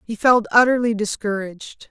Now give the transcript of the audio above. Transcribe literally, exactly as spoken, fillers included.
He felt utterly discouraged.